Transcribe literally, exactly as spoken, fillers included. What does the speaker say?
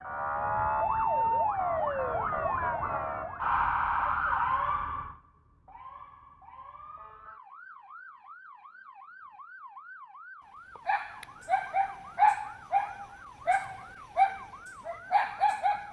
(no speech)